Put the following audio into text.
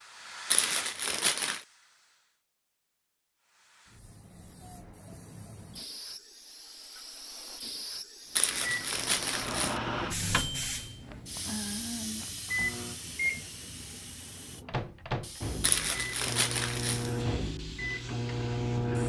(no speech)